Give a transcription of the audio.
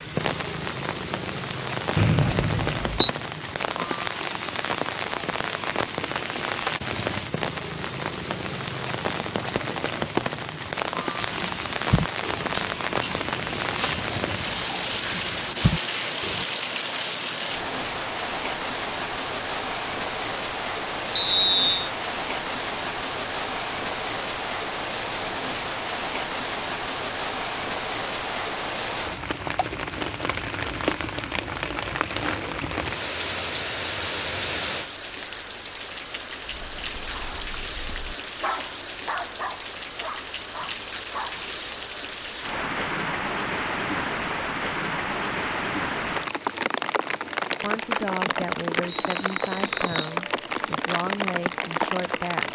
Want a dog that will weigh 75 pounds with long legs and short back,